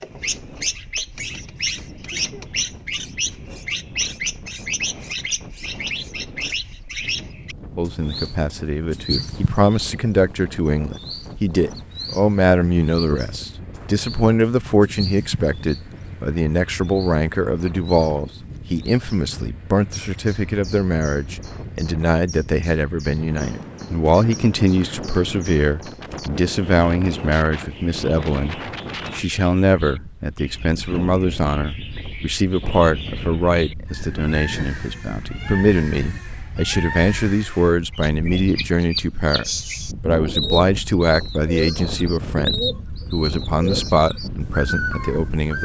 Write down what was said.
In the capacity of a tutor. He promised to conduct her to England. He did. Oh, madam, you know the rest. Disappointed of the fortune he expected by the inexorable rancour of the Duvals, he infamously burnt the certificate of their marriage and denied that they had ever been united. And while he continues to persevere in disavowing his marriage with Miss Evelyn, she shall never, at the expense of her mother's honour, receive a part of her right as the donation of his bounty. Permitted me, I should have answered these words by an immediate journey to Paris, but I was obliged to act by the agency of a friend, who was upon the spot and present at the opening of the